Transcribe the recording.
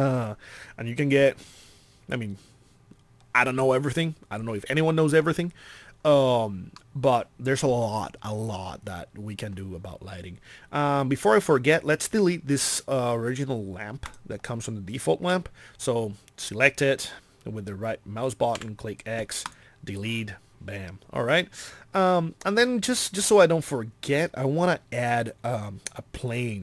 And you can get, I mean, I don't know everything. I don't know if anyone knows everything. But there's a lot that we can do about lighting. Before I forget, let's delete this original lamp that comes from the default lamp. So select it with the right mouse button, click X, delete, bam. All right. And then just so I don't forget, I want to add a plane